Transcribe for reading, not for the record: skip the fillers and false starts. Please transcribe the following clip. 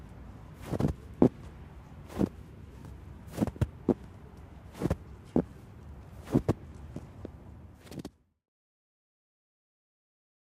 (no speech)